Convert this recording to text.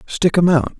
Stick 'em out.